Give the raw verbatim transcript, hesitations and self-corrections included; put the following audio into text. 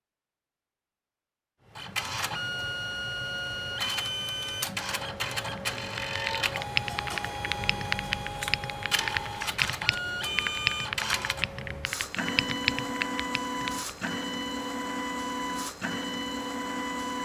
(no speech)